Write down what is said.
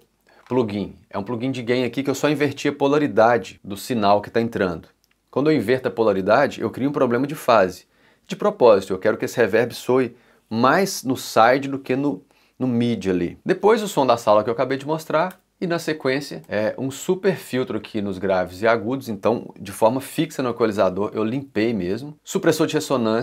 plugin. É um plugin de gain aqui que eu só inverti a polaridade do sinal que está entrando. Quando eu inverto a polaridade, eu crio um problema de fase. De propósito, eu quero que esse reverb soe mais no side do que no mid ali. Depois o som da sala que eu acabei de mostrar e na sequência um super filtro aqui nos graves e agudos, então de forma fixa no equalizador eu limpei mesmo. Supressor de ressonância